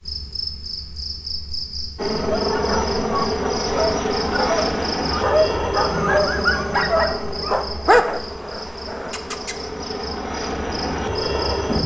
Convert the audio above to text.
(no speech)